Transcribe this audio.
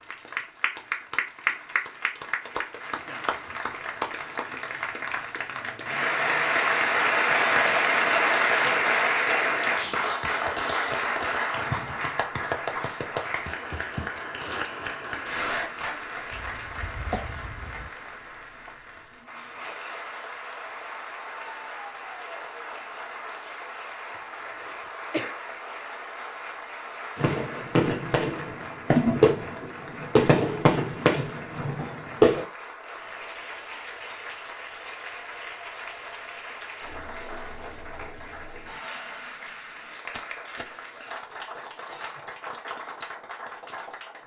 (no speech)